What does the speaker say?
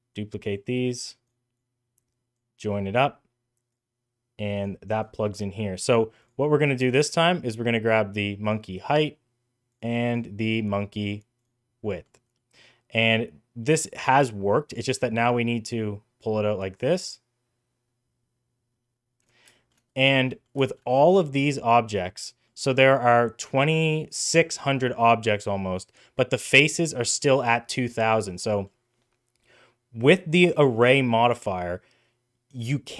duplicate these, join it up, and that plugs in here. So what we're going to do this time is we're going to grab the monkey height and the monkey width. And this has worked. It's just that now we need to pull it out like this. And with all of these objects, so there are 2,600 objects almost, but the faces are still at 2,000. So with the array modifier, you